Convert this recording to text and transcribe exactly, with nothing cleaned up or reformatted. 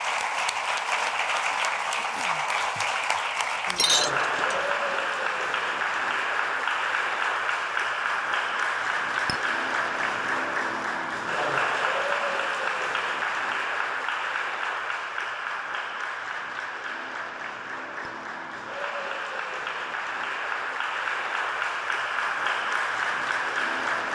(no speech)